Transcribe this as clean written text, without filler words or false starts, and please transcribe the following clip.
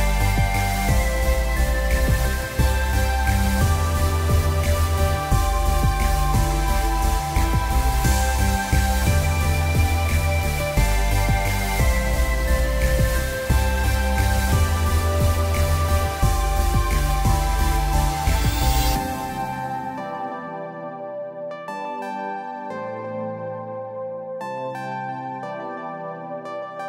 (no speech)